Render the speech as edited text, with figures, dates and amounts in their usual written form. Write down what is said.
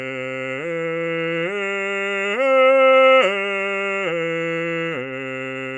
(no speech)